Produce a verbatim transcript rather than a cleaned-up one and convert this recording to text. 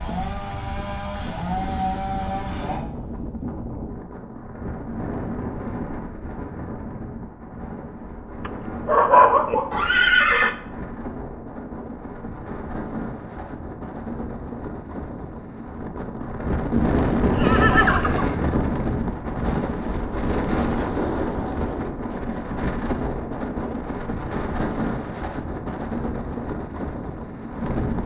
(no speech)